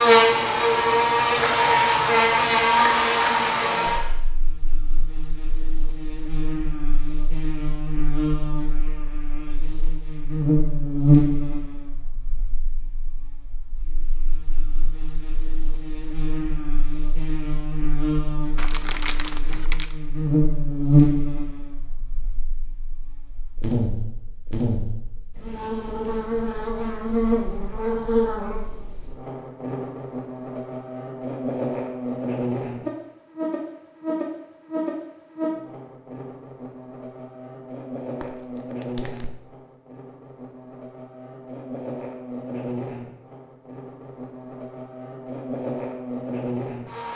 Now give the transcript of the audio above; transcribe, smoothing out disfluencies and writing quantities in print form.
(no speech)